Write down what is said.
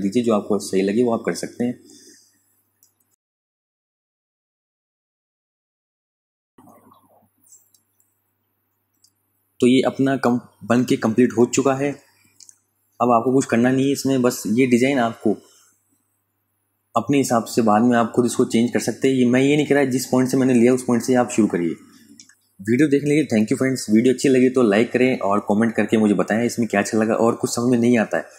दीजिए, जो आपको सही लगे वो आप कर सकते हैं। तो ये अपना बन के कंप्लीट हो चुका है। अब आपको कुछ करना नहीं है इसमें, बस ये डिज़ाइन आपको अपने हिसाब से बाद में आप खुद इसको चेंज कर सकते हैं। मैं ये नहीं कह रहा जिस पॉइंट से मैंने लिया उस पॉइंट से आप शुरू करिए। वीडियो देखने के लिए थैंक यू फ्रेंड्स। वीडियो अच्छी लगी तो लाइक करें और कमेंट करके मुझे बताएं इसमें क्या अच्छा लगा, और कुछ समझ में नहीं आता है